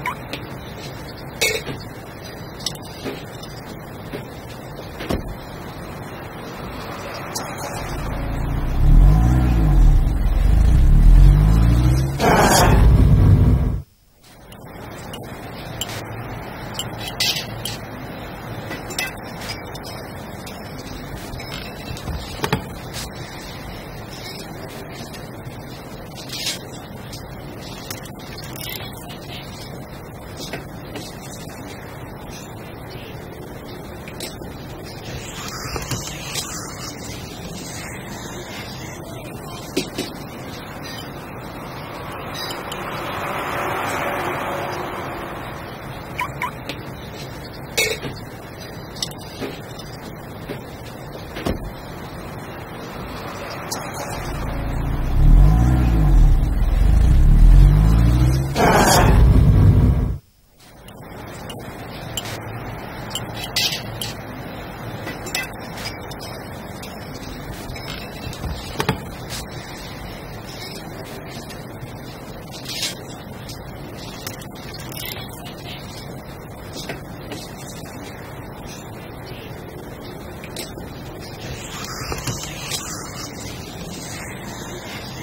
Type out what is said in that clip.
(no speech)